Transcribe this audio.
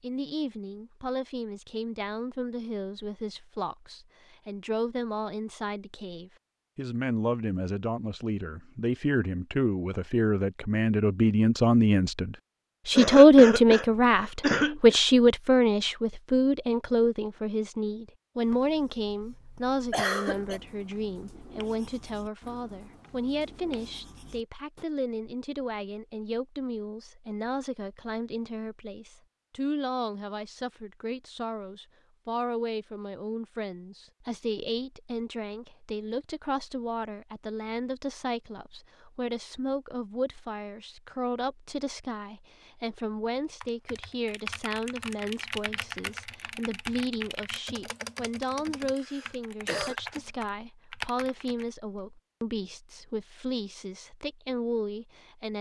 In the evening, Polyphemus came down from the hills with his flocks, and drove them all inside the cave. His men loved him as a dauntless leader. They feared him, too, with a fear that commanded obedience on the instant. She told him to make a raft, which she would furnish with food and clothing for his need. When morning came, Nausicaa remembered her dream, and went to tell her father. When he had finished, they packed the linen into the wagon and yoked the mules, and Nausicaa climbed into her place. "Too long have I suffered great sorrows, far away from my own friends." As they ate and drank, they looked across the water at the land of the Cyclops, where the smoke of wood fires curled up to the sky, and from whence they could hear the sound of men's voices and the bleating of sheep. When dawn's rosy fingers touched the sky, Polyphemus awoke. Beasts with fleeces thick and woolly, and